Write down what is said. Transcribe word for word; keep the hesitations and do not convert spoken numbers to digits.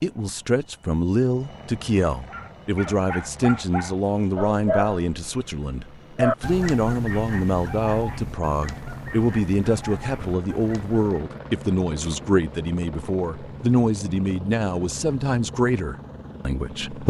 It will stretch from Lille to Kiel. It will drive extensions along the Rhine Valley into Switzerland and fling an arm along the Moldau to Prague. It will be the industrial capital of the old world. If the noise was great that he made before, the noise that he made now was seven times greater. Language.